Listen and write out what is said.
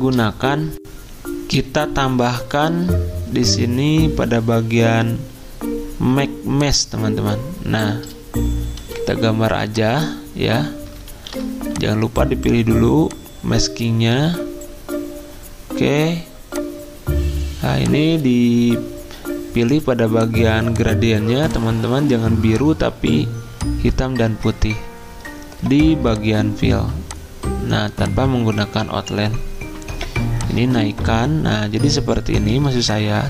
gunakan, kita tambahkan di sini pada bagian make mesh, teman-teman. Nah, kita gambar aja ya. Jangan lupa dipilih dulu maskingnya. Oke. Nah, ini dipilih pada bagian gradiennya, teman-teman. Jangan biru tapi hitam dan putih di bagian fill. Nah, tanpa menggunakan outline. Ini naikkan. Nah, jadi seperti ini maksud saya,